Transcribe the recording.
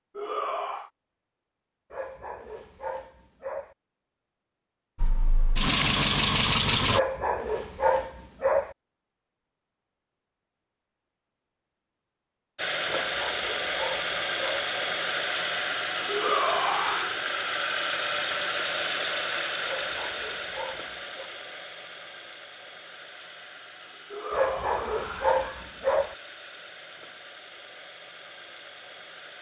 (no speech)